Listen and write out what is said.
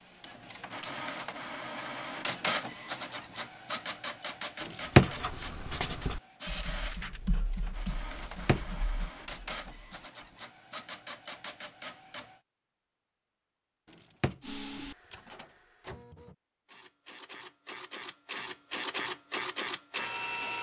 (no speech)